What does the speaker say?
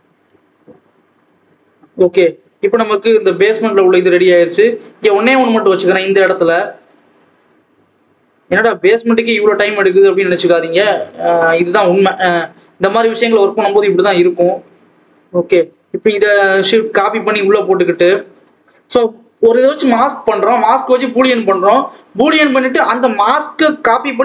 Okay, இப்போ நமக்கு இந்த பேஸ்மெண்ட்ல உள்ள இது ரெடி ஆயிருச்சு. இங்க ஒண்ணே ஒன்று மட்டும் வச்சுக்கிறேன் இந்த இடத்துல. என்னடா பேஸ்மெண்ட்டுக்கு இவ்வளோ டைம் எடுக்குது அப்படின்னு நினச்சிக்காதீங்க, இதுதான் உண்மை. இந்த மாதிரி விஷயங்கள் ஒர்க் பண்ணும்போது இப்படி தான் இருக்கும். ஓகே, இப்போ இதை ஷிஃப்ட் காப்பி பண்ணி உள்ளே போட்டுக்கிட்டு, ஸோ ஒரு இதை வச்சு மாஸ்க் பண்ணுறோம், மாஸ்க் வச்சு பூலியன் பண்ணுறோம், பூலியன் பண்ணிவிட்டு அந்த மாஸ்க்கு காப்பி பண்ணி